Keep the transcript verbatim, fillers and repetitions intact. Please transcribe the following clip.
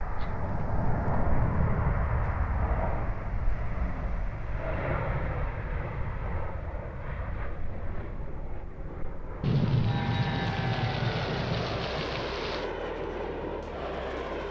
(no speech)